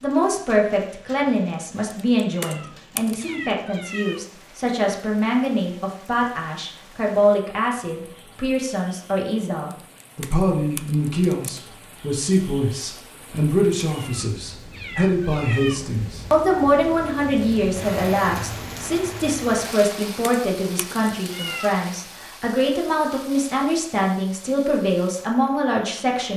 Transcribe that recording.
The most perfect cleanliness must be enjoined, and disinfectants used, such as permanganate of potash, carbolic acid, Pearson's or Izal. The party in the kiosk was sepoys and British officers, headed by Hastings. Although more than 100 years have elapsed since this was first imported to this country from France, a great amount of misunderstanding still prevails among a large section